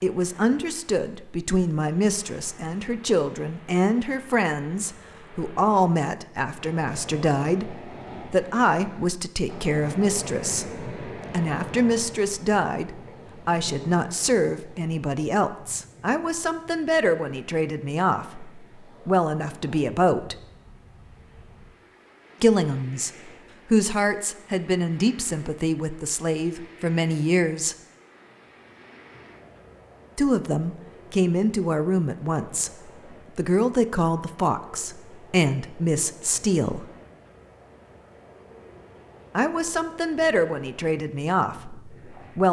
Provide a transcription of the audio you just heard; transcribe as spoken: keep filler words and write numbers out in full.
It was understood between my mistress and her children and her friends, who all met after master died, that I was to take care of mistress, and after mistress died, I should not serve anybody else. I was something better when he traded me off, well enough to be about. Gillinghams, whose hearts had been in deep sympathy with the slave for many years. Two of them came into our room at once, the girl they called the Fox and Miss Steele. I was something better when he traded me off,